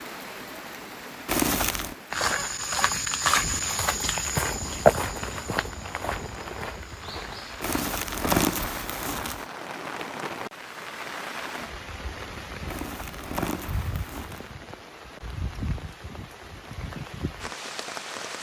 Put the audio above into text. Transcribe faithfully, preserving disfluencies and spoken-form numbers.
(no speech)